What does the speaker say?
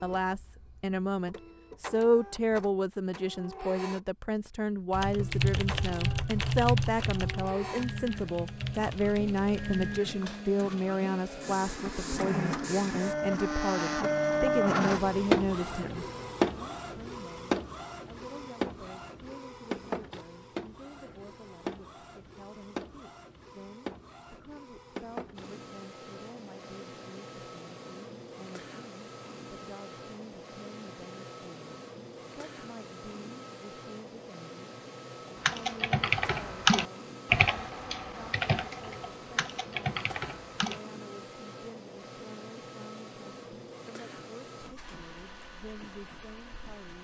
Alas, in a moment, so terrible was the magician's poison that the Prince turned white as the driven snow, and fell back on the pillows insensible. That very night the magician filled Marianna's flask with the poisoned water, and departed, thinking that nobody had noticed him. Early morning, a little yellow bird flew into the wood road and gave the dwarf a letter which it held in its beak. Then the crumbs fell from the rich man's table, and like David's shoes the sand flew, and again the dog came to tend the beggar's table. Such might be the strangest envy, the sun knew its hour was come, and the ship's doctor declared it safe to home. Marianna was condemned to be thrown from the precipice, but much worse situated than the same party